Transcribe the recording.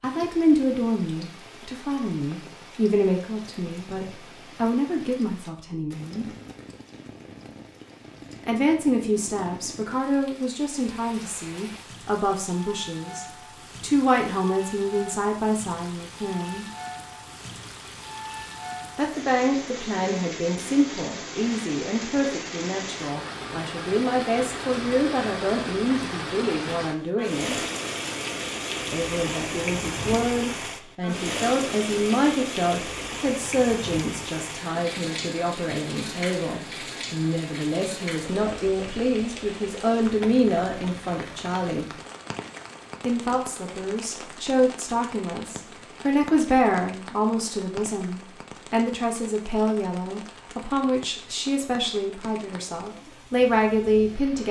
I'd like men to adore me, to flatter me, even to make love to me, but I will never give myself to any man. Advancing a few steps, Ricardo was just in time to see, above some bushes, 2 white helmets moving side by side in the clearing. At the bank, the plan had been simple, easy, and perfectly natural. I shall do my best for you, but I don't mean to be bullied while I'm doing it. Edward had given his word, and he felt, as he might have felt had surgeons just tied him to the operating table. Nevertheless, he was not ill-pleased with his own demeanour in front of Charlie. In felt slippers, showed stockingless. Her neck was bare, almost to the bosom, and the tresses of pale yellow, upon which she especially prided herself, lay raggedly pinned together